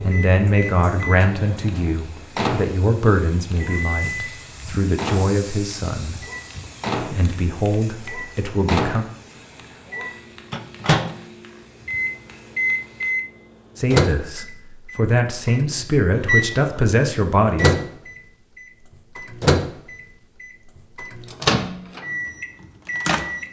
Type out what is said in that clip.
And then may God grant unto you that your burdens may be light through the joy of his Son. And behold, it will become... Say this, for that same Spirit which doth possess your bodies